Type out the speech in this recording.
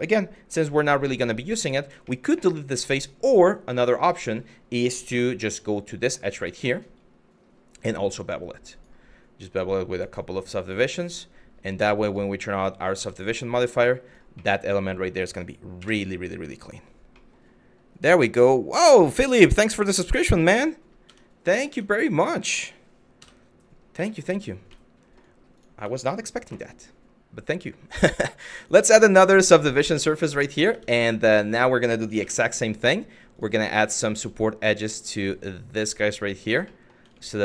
Again, since we're not really going to be using it, we could delete this face, or another option is to just go to this edge right here and also bevel it. Just bevel it with a couple of subdivisions. And that way, when we turn out our subdivision modifier, that element right there is going to be really, really, really clean. There we go. Whoa, Philip, thanks for the subscription, man. Thank you very much. Thank you, thank you. I was not expecting that, but thank you. Let's add another subdivision surface right here. And now we're going to do the exact same thing. We're going to add some support edges to this guys right here.